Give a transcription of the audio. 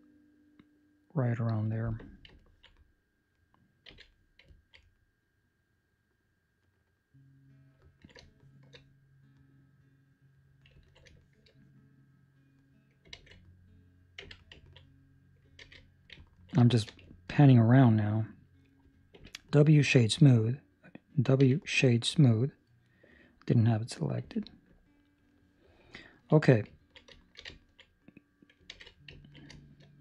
right around there. I'm just panning around now. W shade smooth. W shade smooth. Didn't have it selected. Okay.